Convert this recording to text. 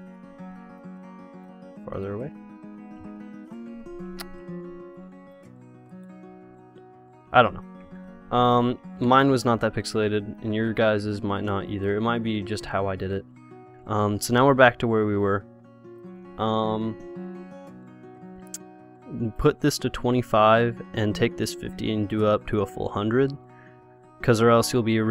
Farther away? I don't know. Mine was not that pixelated, and your guys's might not either. It might be just how I did it. So now we're back to where we were. Put this to 25 and take this 50 and do up to a full 100, because or else you'll be